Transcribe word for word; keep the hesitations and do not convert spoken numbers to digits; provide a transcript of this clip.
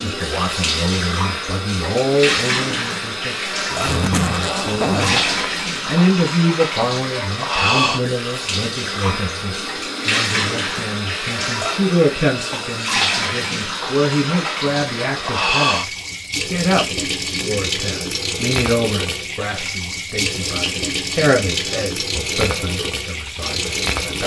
You can watch him load and buggy all over the and in the view of power and announcement of legislation, futile attempts against his position where he might grab the active tenant, get up, or tenant, leaning over and grasp the Stacy by the hair on his head, but the